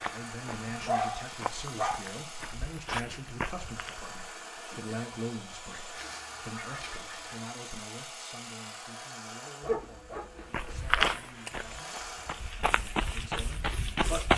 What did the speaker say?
and then the National Detective Service Bureau, and then was transferred to the Customs Department, to the Atlantic Lowlands branch. But an earthquake will not open a lift Sunderland people in the lower level. But